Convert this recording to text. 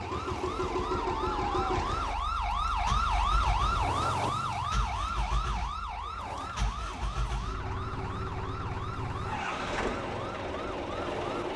(no speech)